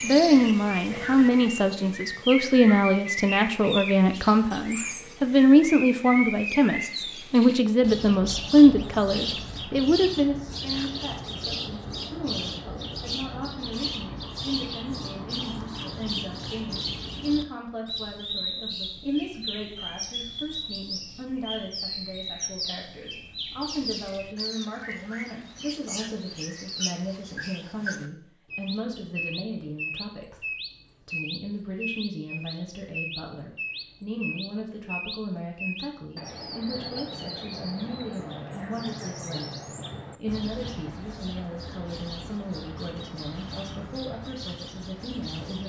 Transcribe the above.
Bearing in mind how many substances closely analogous to natural organic compounds have been recently formed by chemists, and which exhibit the most splendid colors, it would have been a strange fact if substances similarly colored had not often originated independently of any useful things obtained in the complex laboratory of liquids. In this great class we first meet with undoubted secondary sexual characters, often developed in a remarkable manner. This is also the case with the magnificent Hinoconidea, and most of the Danaidae in the tropics. To me, in the British Museum by Mr. A. Butler, namely one of the tropical American theclae, in which both sexes are nearly alike and wonderfully splendid. In another species, the male is colored in a similarly gorgeous manner, whilst the whole upper surface of the female is of